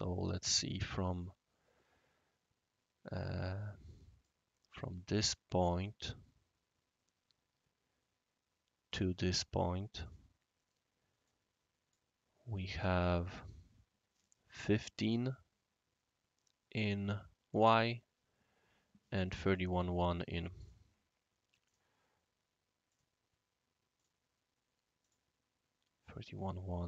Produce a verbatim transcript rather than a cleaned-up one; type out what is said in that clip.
So let's see from uh, from this point to this point, we have fifteen in Y and thirty-one one in. thirty-one one